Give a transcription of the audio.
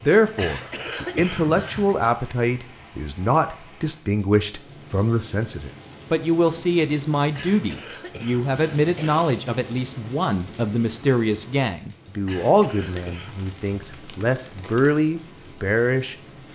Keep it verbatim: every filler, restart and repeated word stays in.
Therefore, intellectual appetite is not distinguished from the sensitive. But you will see it is my duty. You have admitted knowledge of at least one of the mysterious gang. Do all good men, methinks, less burly, bearish,